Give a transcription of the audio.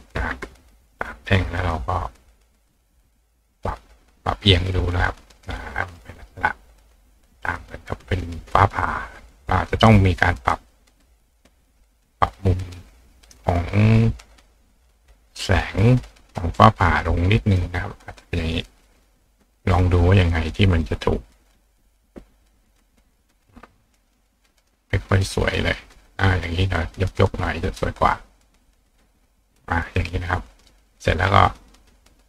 แท่งแล้วเราก็ปรับเอียงดูนะครับให้มันเป็นลักษณะต่างกันกับเป็นฟ้าผ่าจะต้องมีการปรับมุมของแสงของฟ้าผ่าลงนิดนึงนะครับอาจจะเป็นอย่างนี้ลองดูว่ายังไงที่มันจะถูกไม่ค่อยสวยเลยอย่างนี้นะยกหน่อยจะสวยกว่าอย่างนี้นะครับเสร็จแล้วก็